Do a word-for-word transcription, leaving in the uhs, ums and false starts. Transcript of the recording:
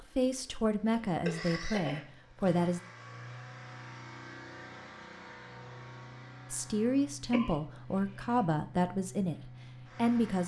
face toward Mecca as they pray, for that is the mysterious temple or Kaaba that was in it, and because